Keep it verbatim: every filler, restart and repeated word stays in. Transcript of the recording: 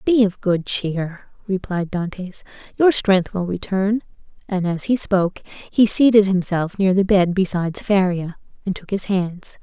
"Be of good cheer," replied Dantes. "Your strength will return." And as he spoke, he seated himself near the bed beside Faria, and took his hands.